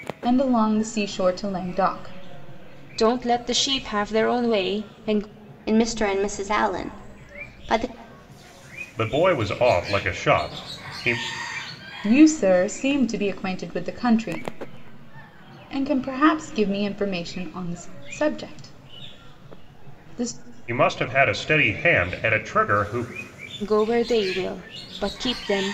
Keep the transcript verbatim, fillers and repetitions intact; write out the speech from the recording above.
and along the seashore to Lang Dock. Don't let the sheep have their own way, and, and Mister and Missus Allen. By the... the boy was off like a shot. He... You, sir, seem to be acquainted with the country, and can perhaps give me information on this subject. This... You must have had a steady hand and a trigger who... Go where they will, but keep them